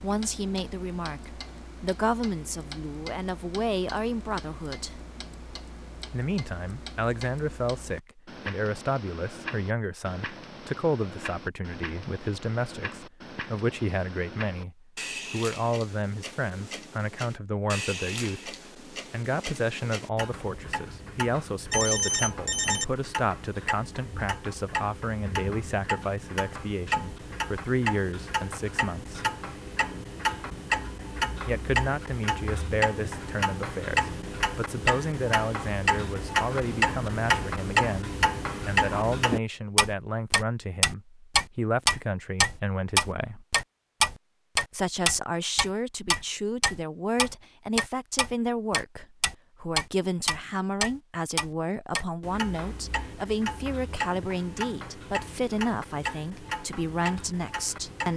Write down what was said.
Once he made the remark, "The governments of Lu and of Wei are in brotherhood." In the meantime, Alexandra fell sick, and Aristobulus, her younger son, took hold of this opportunity with his domestics, of which he had a great many, who were all of them his friends, on account of the warmth of their youth, and got possession of all the fortresses. He also spoiled the temple, and put a stop to the constant practice of offering a daily sacrifice of expiation for 3 years and 6 months. Yet could not Demetrius bear this turn of affairs, but supposing that Alexander was already become a match for him again, and that all the nation would at length run to him, he left the country and went his way. Such as are sure to be true to their word and effective in their work, who are given to hammering, as it were, upon one note, of inferior caliber indeed, but fit enough, I think, to be ranked next, and